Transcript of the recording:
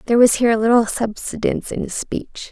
There was here little substance in his speech.